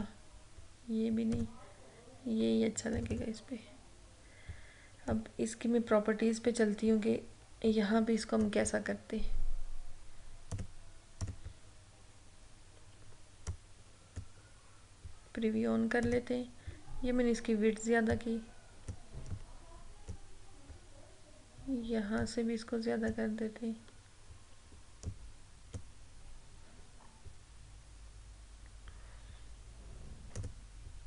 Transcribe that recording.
ये भी नहीं, ये अच्छा लगेगा इस पे। अब इसकी मैं प्रॉपर्टीज़ पे चलती हूँ कि यहाँ पे इसको हम कैसा करते हैं। प्रीव्यू ऑन कर लेते हैं। ये मैंने इसकी विड्थ ज़्यादा की, यहाँ से भी इसको ज़्यादा कर देते हैं।